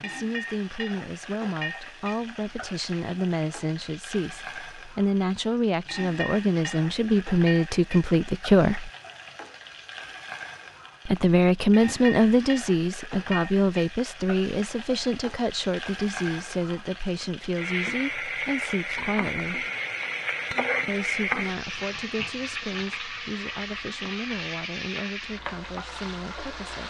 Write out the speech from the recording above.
As soon as the improvement is well marked, all repetition of the medicine should cease, and the natural reaction of the organism should be permitted to complete the cure. At the very commencement of the disease, a globule of Apis 3 is sufficient to cut short the disease so that the patient feels easy and sleeps quietly. Those who cannot afford to go to the springs use artificial mineral water in order to accomplish similar purposes.